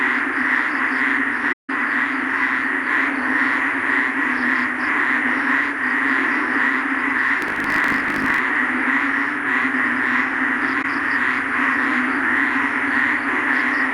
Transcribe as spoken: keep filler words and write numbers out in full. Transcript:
(no speech)